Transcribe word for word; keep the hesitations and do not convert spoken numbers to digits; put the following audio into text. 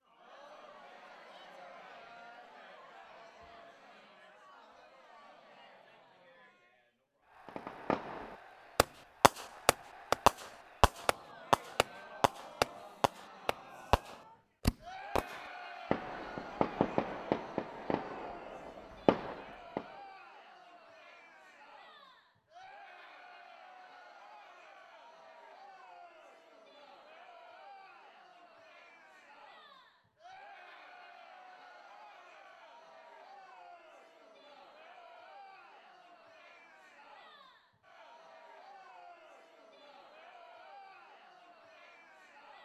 (no speech)